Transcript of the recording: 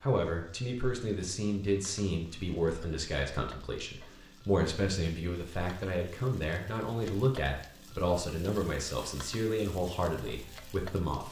However, to me personally, the scene did seem to be worth undisguised contemplation, more especially in view of the fact that I had come there not only to look at, but also to number myself sincerely and wholeheartedly with the moth.